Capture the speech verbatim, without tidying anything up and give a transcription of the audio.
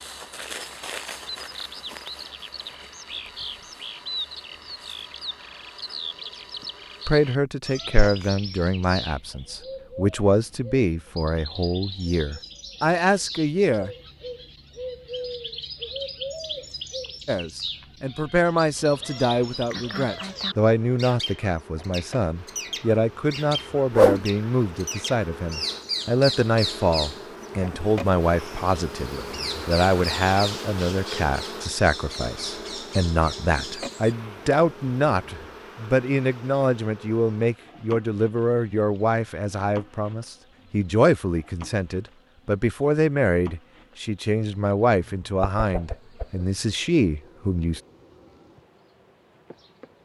Prayed her to take care of them during my absence, which was to be for a whole year. I ask a year, and prepare myself to die without regret. Though I knew not the calf was my son, yet I could not forbear being moved at the sight of him. I let the knife fall, and told my wife positively that I would have another calf to sacrifice, and not that. I doubt not, but in acknowledgment you will make your deliverer your wife as I have promised. He joyfully consented, but before they married, she changed my wife into a hind, and this is she whom you